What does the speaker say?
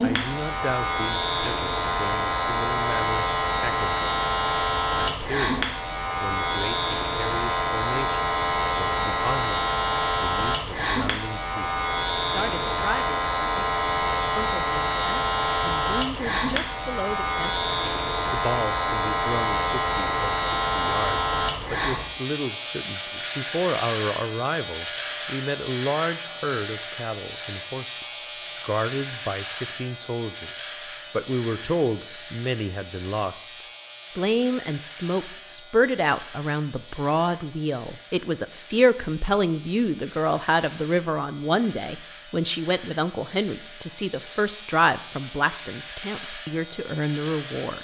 I do not doubt the ethics behind similar managed agriculture. I'm curious, when the great Icarus formation started to finalize the needs of surrounding trees. It started to thrive like crazy. Fungal insects had bloomed just below the campsite. The balls can be thrown 50 or 60 yards, but with little certainty. Before our arrival, we met a large herd of cattle and horses, guarded by 15 soldiers, but we were told many had been lost. Flame and smoke spurted out around the broad wheel. It was a fear-compelling view the girl had of the river on one day when she went with Uncle Henry to see the first drive from Blackton's camp, eager to earn the reward.